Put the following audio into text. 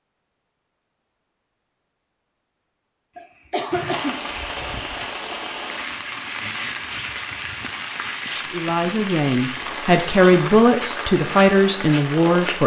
Eliza Zane had carried bullets to the fighters in the war for